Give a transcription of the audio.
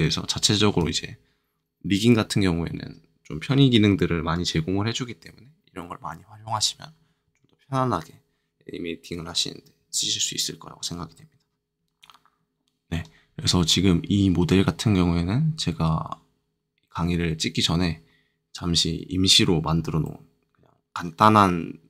대해서 자체적으로 이제 리깅 같은 경우에는 좀 편의 기능들을 많이 제공을 해주기 때문에 이런 걸 많이 활용하시면 좀 더 편안하게 에니메이팅을 하시는데 쓰실 수 있을 거라고 생각이 됩니다. 네, 그래서 지금 이 모델 같은 경우에는 제가 강의를 찍기 전에 잠시 임시로 만들어 놓은 그냥 간단한